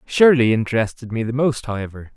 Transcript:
Shirley interested me the most, however.